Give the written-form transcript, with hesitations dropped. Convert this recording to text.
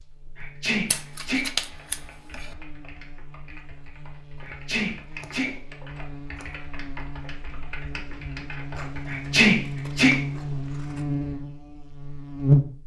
(no speech)